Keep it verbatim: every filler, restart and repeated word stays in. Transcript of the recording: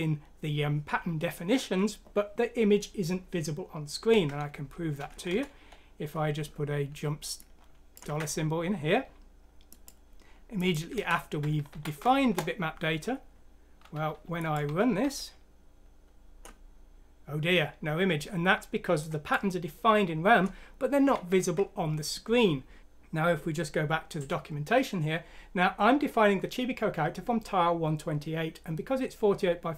in the um, pattern definitions, but the image isn't visible on screen, and I can prove that to you if I just put a jump dollar symbol in here. Immediately after we've defined the bitmap data, well, when I run this, oh dear, no image, and that's because the patterns are defined in RAM, but they're not visible on the screen. Now if we just go back to the documentation here, now I'm defining the Chibico character from tile one twenty-eight, and because it's forty-eight by